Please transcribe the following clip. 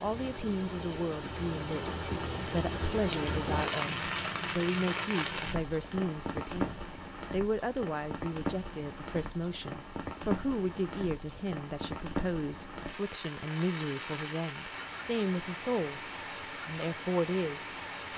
All the opinions of the world agree in this, that pleasure is our end, though we make use of diverse means to attain it. They would otherwise be rejected at the first motion, for who would give ear to him that should propose affliction and misery for his end? Same with the soul, and therefore it is.